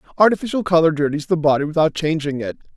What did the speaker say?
Artificial color dirties the body without changing it.